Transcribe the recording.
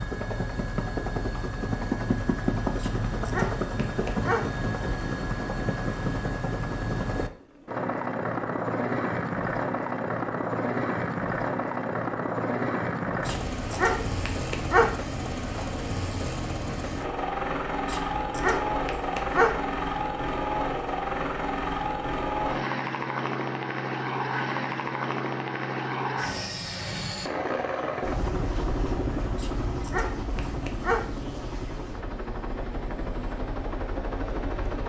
(no speech)